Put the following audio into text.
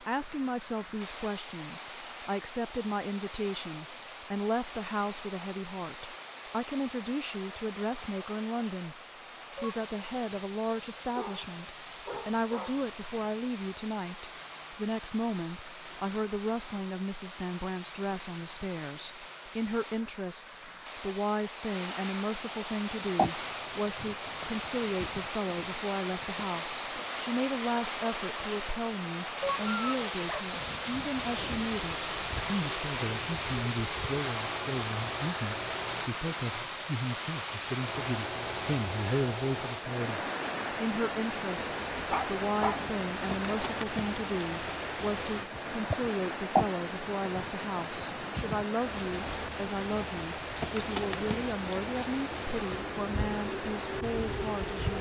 Asking myself these questions, I accepted my invitation and left the house with a heavy heart. I can introduce you to a dressmaker in London, who is at the head of a large establishment, and I will do it before I leave you tonight." The next moment I heard the rustling of Mrs. Van Brandt's dress on the stairs. In her interests, the wise thing and the merciful thing to do was to conciliate the fellow before I left the house. She made a last effort to repel me, and yielded, even as she made it. Seeing his father attempt to move slower and slower in his movement, he felt that he himself was getting fidgety. Then he heard a voice of authority. In her interests, the wise thing and the merciful thing to do was to conciliate the fellow before I left the house. Should I love you as I love you, if you were really unworthy of me? Pity for a man whose whole heart is yours.